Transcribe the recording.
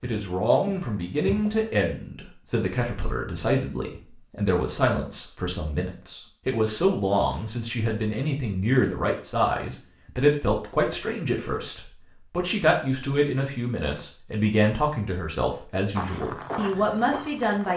"It is wrong from beginning to end," said the caterpillar decidedly, and there was silence for some minutes. It was so long since she had been anything near the right size that it felt quite strange at first; but she got used to it in a few minutes, and began talking to herself as usual. "See what must be done by